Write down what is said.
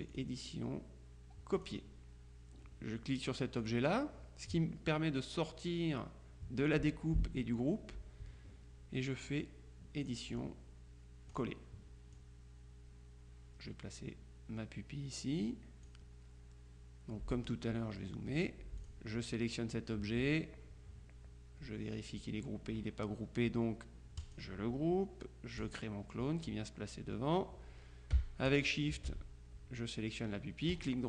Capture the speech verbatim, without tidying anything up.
édition, copier. Je clique sur cet objet-là, ce qui me permet de sortir de la découpe et du groupe, et je fais édition, coller. Je vais placer ma pupille ici. Donc comme tout à l'heure, je vais zoomer, je sélectionne cet objet, je vérifie qu'il est groupé, il n'est pas groupé, donc je le groupe, je crée mon clone qui vient se placer devant. Avec Shift, je sélectionne la pupille, clic droit.